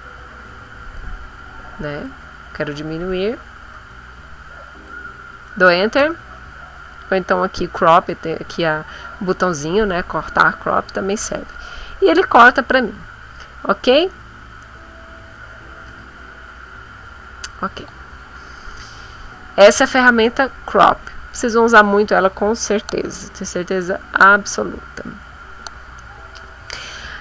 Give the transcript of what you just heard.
né? Quero diminuir. Dou Enter. Ou então aqui Crop, tem aqui o botãozinho, né? Cortar, Crop também serve. E ele corta pra mim. Ok? Ok. Essa é a ferramenta Crop. Vocês vão usar muito ela com certeza. Tenho certeza absoluta.